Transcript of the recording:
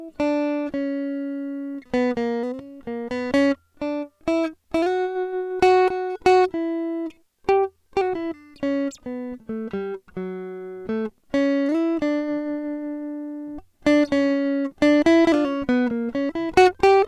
(no speech)